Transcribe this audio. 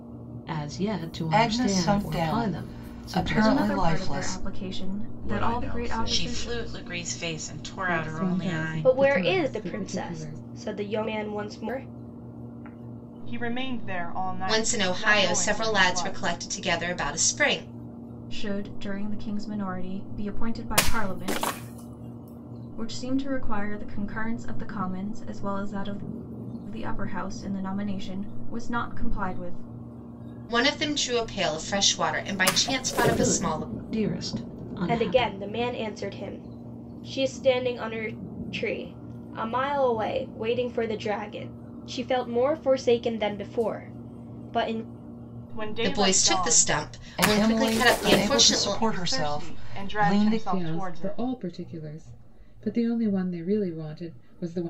as yet to understand or apply them. So apparently lifeless. That all the great officers... She flew at Legree's face and tore out her only eye. But where is the princess? Said the young man once more. He remained there all night. Once in Ohio, several lads were collected together about a spring. Should, during the king's minority, be appointed by Parliament, which seemed to require the concurrence of the Commons as well as that of the upper house in the nomination, was not complied with. One of them drew a pail of fresh water and by chance brought up a small... Dearest. And again the man answered him. She is standing under a tree, a mile away, waiting for the dragon. She felt more forsaken than before. But in... The boys took the stump and quickly cut up the unfortunate... support herself and dragged himself towards it. For all particulars, but the only one they really wanted was the one